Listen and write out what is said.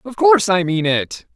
Of course I mean it!